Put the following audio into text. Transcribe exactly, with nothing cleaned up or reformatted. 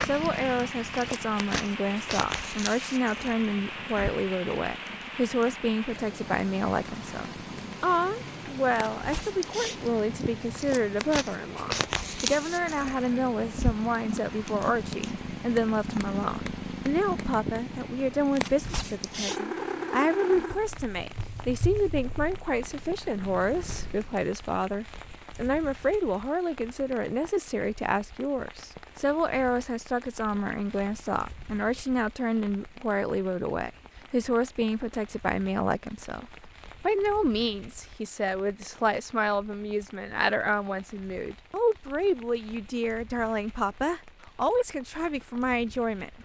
Several arrows had struck its armor and glanced off, and Archie now turned and quietly rode away, his horse being protected by a male like himself. "Ah, well, I shall be quite willing to be considered a brother-in-law." The governor now had a meal with some wine set before Archie, and then left him alone. "And now, papa, that we are done with business for the present, I have a request to make." "They seem to think mine quite sufficient, Horace," replied his father, "and I am afraid will hardly consider it necessary to ask yours." Several arrows had struck its armor and glanced off, and Archie now turned and quietly rode away, his horse being protected by a male like himself. "By no means," he said, with a slight smile of amusement at her unwonted mood. "Oh, bravely, you dear, darling papa! always contriving for my enjoyment.